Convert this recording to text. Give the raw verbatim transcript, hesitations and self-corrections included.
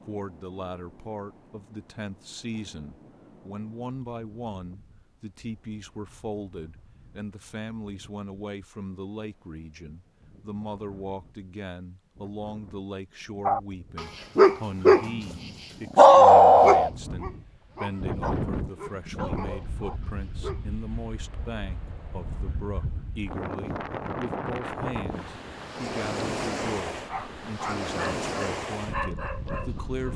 toward the latter part of the tenth season, when one by one the teepees were folded and the families went away from the lake region, the mother walked again along the lake shore weeping. "Honey," exclaimed Cranston, bending over the freshly made footprints in the moist bank of the brook. Eagerly, with both hands, he gathered the wood into his outspread blanket. The clear